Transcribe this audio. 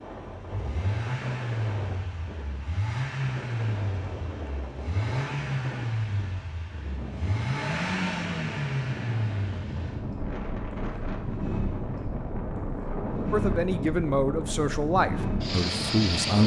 Of any given mode of social life.